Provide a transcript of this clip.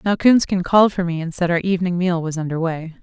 Now Kunzken called for me and said our evening meal was underway.